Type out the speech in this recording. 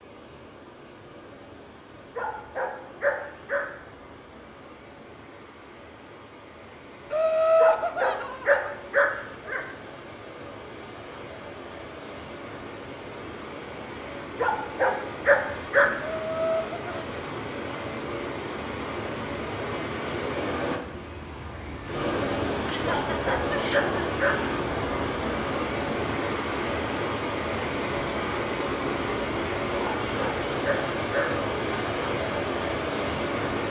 (no speech)